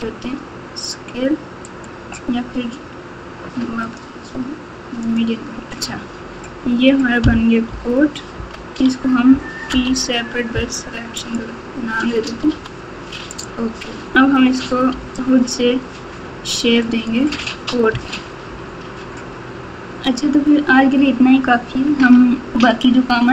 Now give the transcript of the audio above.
jadi scale nya फिर medium अच्छा ये हमारा बन गया कोड इसको हम की सेपरेट बस सिलेक्शन नाम दे देते हैं ओके अब हम इसको खुद से शेप देंगे कोड अच्छा तो फिर आज के लिए इतना ही काफ़ी है हम बाकी जो काम